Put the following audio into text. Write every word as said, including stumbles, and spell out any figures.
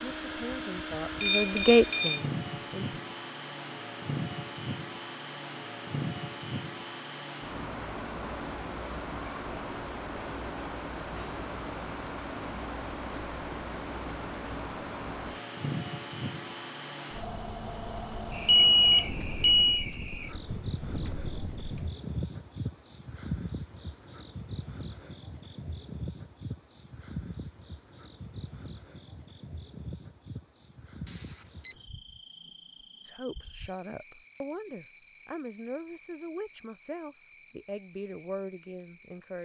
Mister Townsend thought he heard the gate swing. His hopes shot up. "I wonder. I'm as nervous as a witch myself," the egg beater whirred again, encouragingly.